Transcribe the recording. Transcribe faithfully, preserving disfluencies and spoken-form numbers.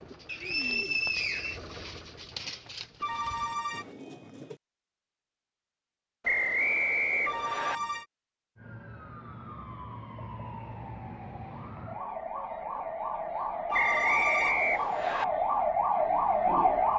(no speech)